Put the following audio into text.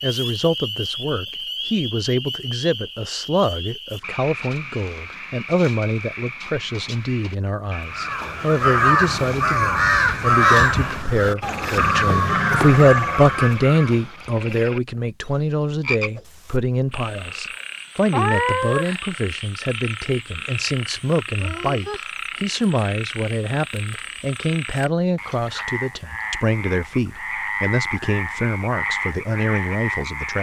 As a result of this work, he was able to exhibit a slug of California gold and other money that looked precious indeed in our eyes. However, we decided to wait and began to prepare for the journey. If we had Buck and Dandy over there, we could make $20 a day putting in piles. Finding that the boat and provisions had been taken and seeing smoke in the bite, he surmised what had happened and came paddling across to the tent. Sprang to their feet, and thus became fair marks for the unerring rifles of the trappers.